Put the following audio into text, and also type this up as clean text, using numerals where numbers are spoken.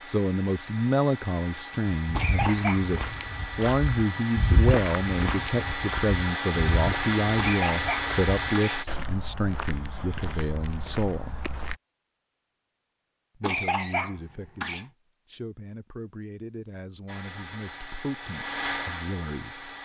So in the most melancholy strains of his music, one who heeds well may detect the presence of a lofty ideal that uplifts and strengthens the prevailing soul. Beethoven used it effectively. Chopin appropriated it as one of his most potent auxiliaries.